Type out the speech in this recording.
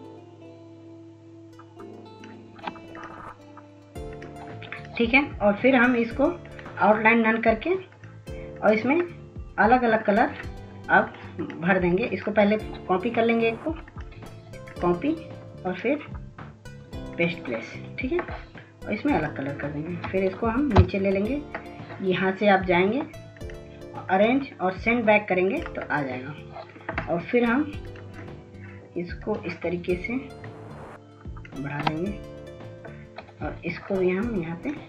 ठीक है। और फिर हम इसको आउटलाइन नन करके और इसमें अलग अलग कलर अब भर देंगे। इसको पहले कॉपी कर लेंगे, एक को कॉपी और फिर पेस्ट प्लेस, ठीक है। और इसमें अलग कलर कर देंगे। फिर इसको हम नीचे ले लेंगे, यहाँ से आप जाएंगे अरेंज और सेंड बैक करेंगे तो आ जाएगा। और फिर हम इसको इस तरीके से बढ़ा देंगे और इसको भी हम यहाँ पे